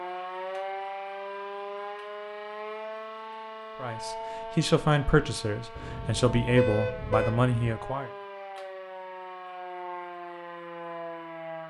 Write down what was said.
price. He shall find purchasers, and shall be able, by the money he acquired.